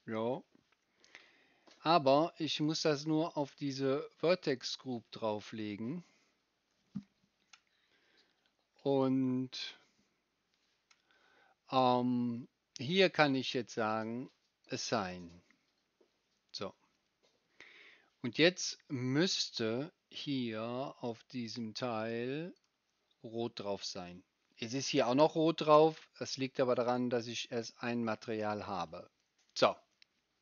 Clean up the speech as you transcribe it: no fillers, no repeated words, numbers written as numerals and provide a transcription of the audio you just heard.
Ja. Aber ich muss das nur auf diese Vertex Group drauflegen. Und hier kann ich jetzt sagen, Assign. So. Und jetzt müsste hier auf diesem Teil rot drauf sein. Es ist hier auch noch rot drauf. Das liegt aber daran, dass ich erst ein Material habe. So.